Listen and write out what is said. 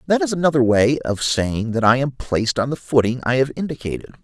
That is another way of saying that I am placed on the footing I have indicated.